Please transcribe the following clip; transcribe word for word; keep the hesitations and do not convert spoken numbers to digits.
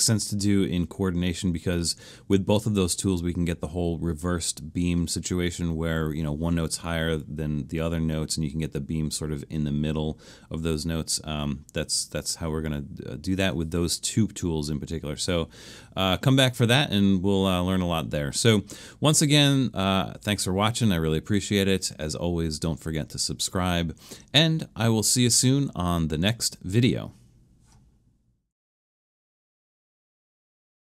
sense to do in coordination, because with both of those tools we can get the whole reversed beam situation where, you know, one note's higher than the other notes and you can get the beam sort of in the middle of those notes. Um, that's that's how we're going to do that with those two tools in particular. So uh, come back for that and we'll uh, learn a lot there. So once again, uh, thanks for watching. I really appreciate it. As always, don't forget to subscribe, and I will see you soon on the next video.